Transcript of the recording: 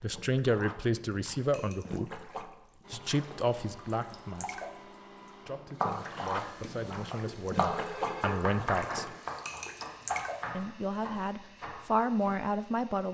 The stranger replaced the receiver on the hook, stripped off his black mask, dropped it on the floor beside the motionless warden, and went out. "You'll have had far more out of my bottle